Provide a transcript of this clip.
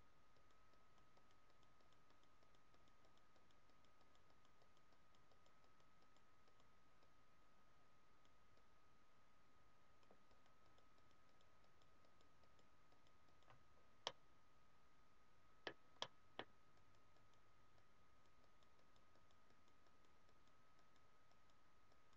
(no speech)